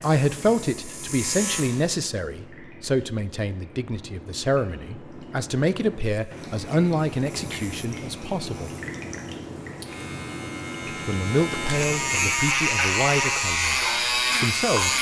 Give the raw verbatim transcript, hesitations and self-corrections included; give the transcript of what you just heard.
I had felt it to be essentially necessary, so to maintain the dignity of the ceremony, as to make it appear as unlike an execution as possible. From the milk pail of the people of the wider colony, themselves